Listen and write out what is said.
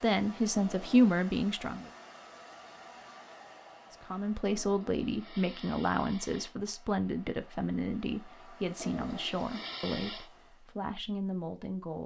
then his sense of humor being stronger. This commonplace old lady making allowances for the splendid bit of femininity he had seen on the shore, the lake, flashing in the molten gold